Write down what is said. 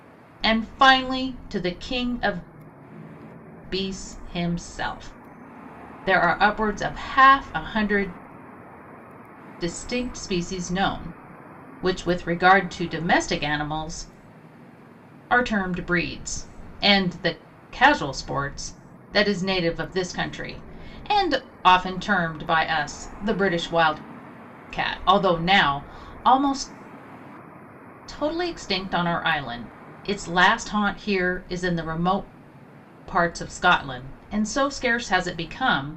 and finally to the king of beasts himself. There are upwards of 100 distinct species known, which with regard to domestic animals are termed breeds, and the casual sports that is native of this country, and often termed by us the British wild cat, although now almost totally extinct on our island. Its last haunt here is in the remote parts of Scotland, and so scarce has it become